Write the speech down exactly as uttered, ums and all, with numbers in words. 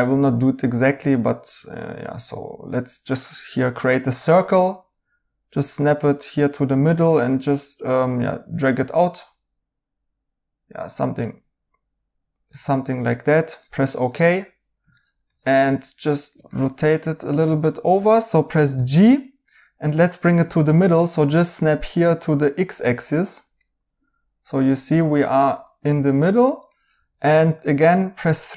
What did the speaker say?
I will not do it exactly, but uh, yeah, so let's just here create a circle, just snap it here to the middle and just um, yeah, drag it out. Yeah, something, something like that. Press OK and just rotate it a little bit over. So press G and let's bring it to the middle. So just snap here to the X-axis. So you see we are in the middle. And again, press